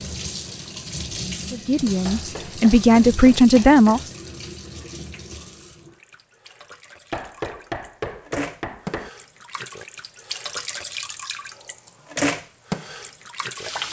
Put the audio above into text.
for Gideon, and began to preach unto them all.